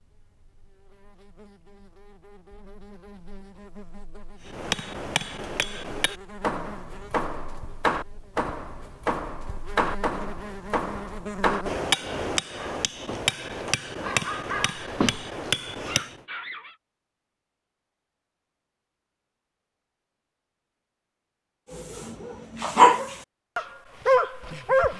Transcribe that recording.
(no speech)